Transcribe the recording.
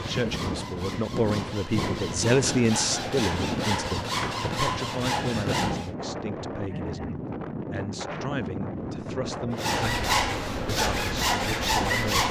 Church gospel of not borrowing from the people but zealously instilling into them the petrified formalities of extinct paganism, and striving to thrust them back into the darkness in which they emerged